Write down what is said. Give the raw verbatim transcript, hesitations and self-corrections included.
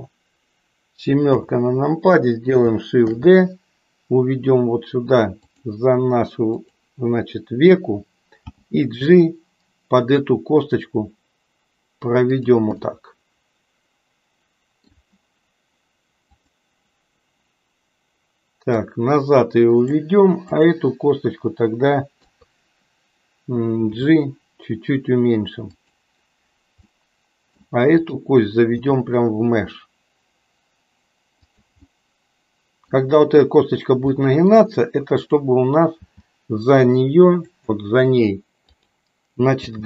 Семерка на нампаде. Сделаем Shift D. Уведем вот сюда за нашу, значит, веку. И G под эту косточку проведем вот так. Так, назад ее уведем, а эту косточку тогда G чуть-чуть уменьшим. А эту кость заведем прям в mesh. Когда вот эта косточка будет нагинаться, это чтобы у нас за нее, вот за ней, значит,